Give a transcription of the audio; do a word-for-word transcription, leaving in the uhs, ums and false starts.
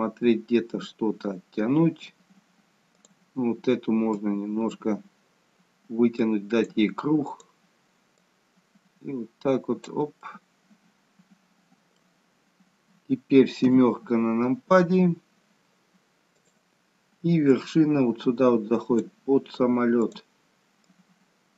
смотреть, где-то что-то оттянуть. Вот эту можно немножко вытянуть, дать ей круг. И вот так вот, оп. Теперь семерка на нампаде. И вершина вот сюда вот заходит под самолет.